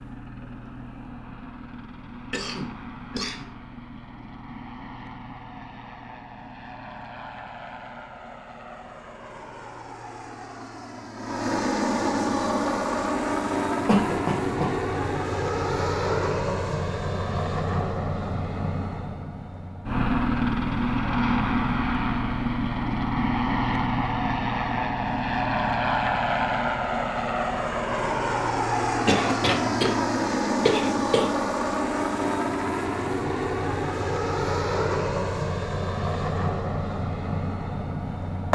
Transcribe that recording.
(no speech)